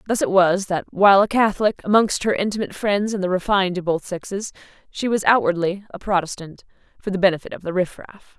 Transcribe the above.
Thus it was that, while a Catholic amongst her intimate friends and the refined of both sexes, she was outwardly a Protestant, for the benefit of the riffraff.